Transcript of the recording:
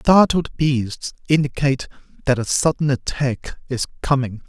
Startled beasts indicate that a sudden attack is coming.